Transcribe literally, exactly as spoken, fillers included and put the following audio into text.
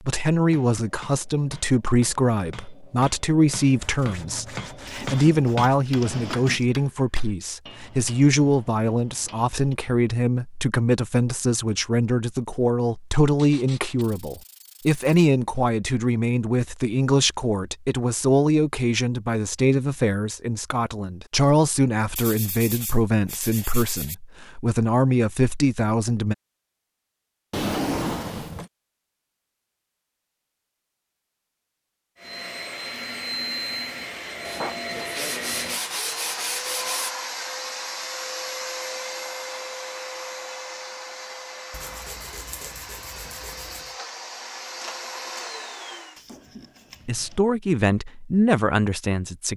But Henry was accustomed to prescribe, not to receive terms, and even while he was negotiating for peace, his usual violence often carried him to commit offenses which rendered the quarrel totally incurable. If any inquietude remained with the English court, it was solely occasioned by the state of affairs in Scotland. Charles soon after invaded Provence in person, with an army of fifty thousand men. Historic event never understands its significance.